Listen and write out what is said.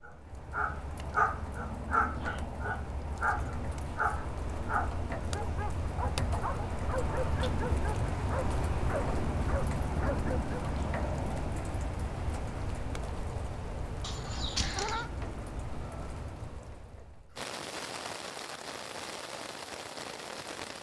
(no speech)